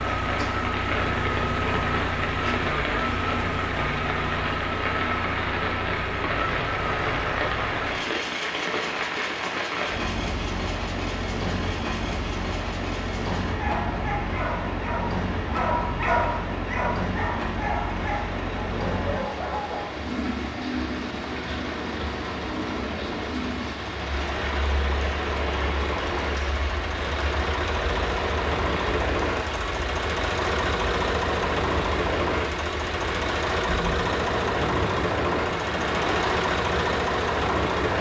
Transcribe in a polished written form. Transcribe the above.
(no speech)